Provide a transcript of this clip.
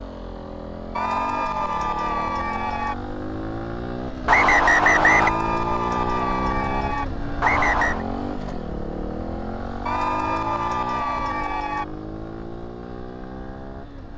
(no speech)